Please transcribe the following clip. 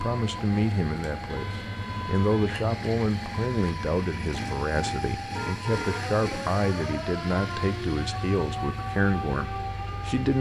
promised to meet him in that place, and though the shopwoman plainly doubted his veracity and kept a sharp eye that he did not take to his heels with Cairngorm, she did